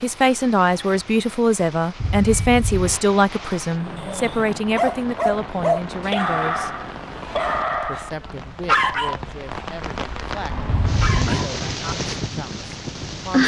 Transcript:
His face and eyes were as beautiful as ever, and his fancy was still like a prism, separating everything that fell upon it into rainbows. Perceptive wit will give evident reflect, so that comes.